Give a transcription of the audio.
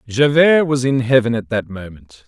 Javert was in heaven at that moment.